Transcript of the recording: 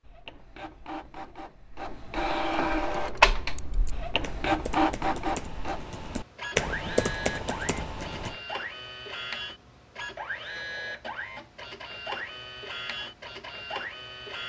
(no speech)